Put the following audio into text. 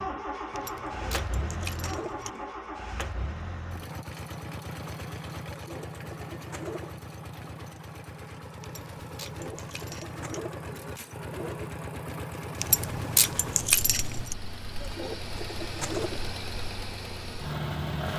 (no speech)